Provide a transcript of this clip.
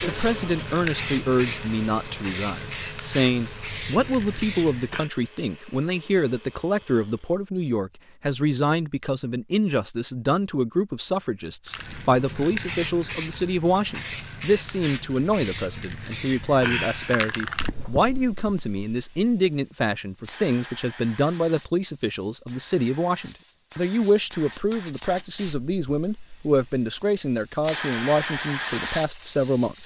The president earnestly urged me not to resign, saying, "What will the people of the country think when they hear that the collector of the Port of New York has resigned because of an injustice done to a group of suffragists by the police officials of the city of Washington?" This seemed to annoy the president, and he replied with asperity, "Why do you come to me in this indignant fashion for things which have been done by the police officials of the city of Washington? Whether you wish to approve of the practices of these women, who have been disgracing their cause here in Washington for the past several months."